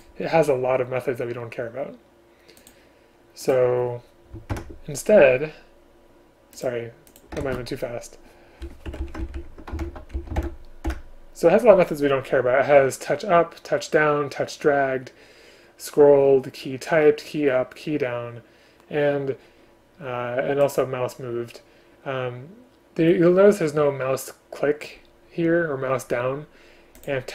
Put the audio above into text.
it has a lot of methods that we don't care about. So instead, sorry, I might have been too fast. So it has a lot of methods we don't care about. It has touch up, touch down, touch dragged, scrolled, key typed, key up, key down, and also mouse moved. You'll notice there's no mouse click here or mouse down, and